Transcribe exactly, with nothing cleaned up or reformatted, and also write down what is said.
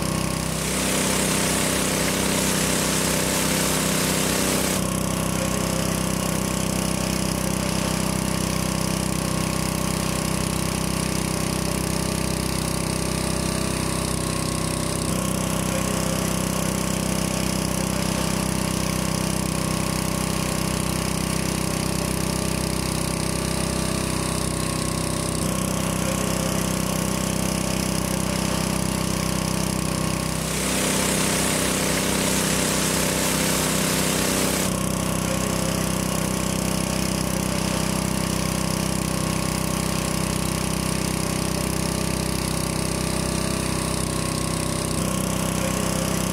(no speech)